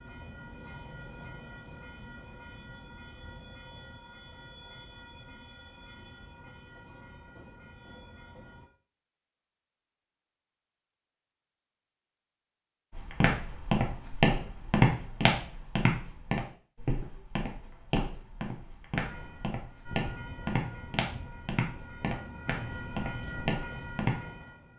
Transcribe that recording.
(no speech)